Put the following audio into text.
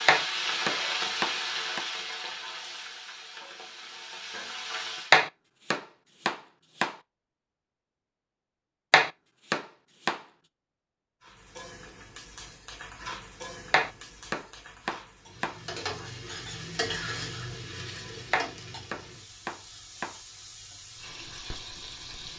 (no speech)